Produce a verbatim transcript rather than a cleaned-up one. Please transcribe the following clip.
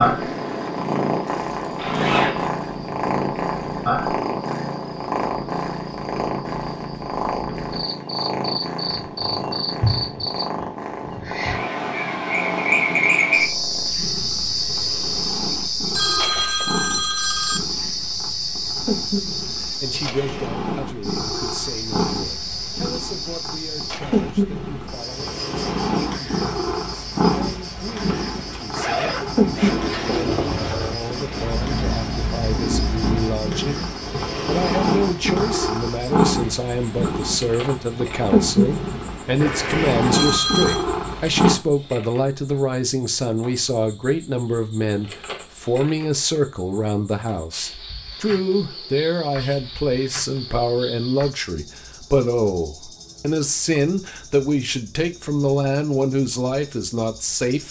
And she broke down utterly and could say no more. Tell us of what we are charged that you follow us. And we, what do you say? Should we then leave all the farm to occupy this gloomy lodging? But I have no choice in the matter, since I am but the servant of the council, and its commands were strict. As she spoke, by the light of the rising sun, we saw a great number of men forming a circle round the house. True, there I had place and power and luxury, but oh, and a sin that we should take from the land one whose life is not safe